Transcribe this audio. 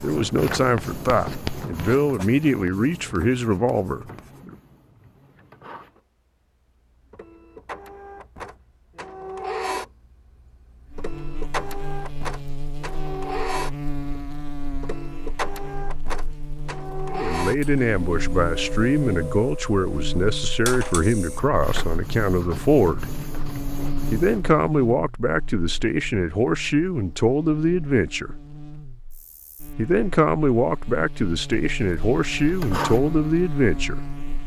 There was no time for thought, and Bill immediately reached for his revolver. Laid in ambush by a stream and a gulch where it was necessary for him to cross on account of the ford. He then calmly walked back to the station at Horseshoe and told of the adventure.